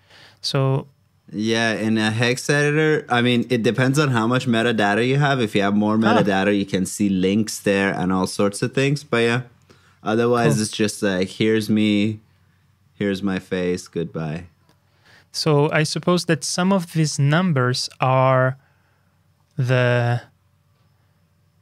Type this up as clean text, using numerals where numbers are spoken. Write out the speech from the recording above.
So yeah, in a hex editor, I mean, it depends on how much metadata you have. If you have more metadata, you can see links there and all sorts of things. But yeah, otherwise it's just like, here's me, here's my face, goodbye. So I suppose that some of these numbers are the